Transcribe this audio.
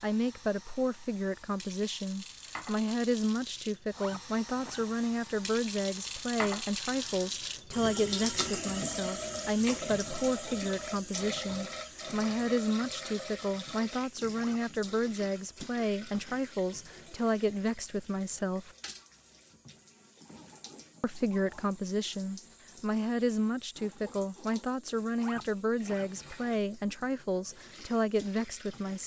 I make but a poor figure at composition. My head is much too fickle. My thoughts are running after birds' eggs, play, and trifles, till I get vexed with myself. I make but a poor figure at composition. My head is much too fickle. My thoughts are running after birds' eggs, play, and trifles, till I get vexed with myself. Poor figure at composition. My head is much too fickle. My thoughts are running after birds' eggs, play, and trifles, till I get vexed with myself.